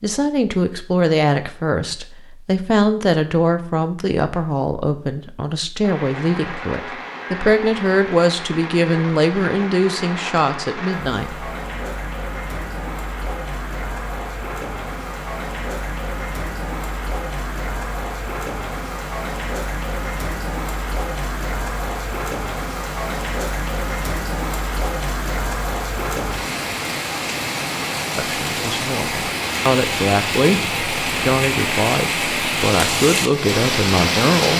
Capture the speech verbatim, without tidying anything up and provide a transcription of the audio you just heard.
Deciding to explore the attic first, they found that a door from the upper hall opened on a stairway leading to it. The pregnant herd was to be given labor-inducing shots at midnight. Not exactly, Johnny replied, but I could look it up in my journal.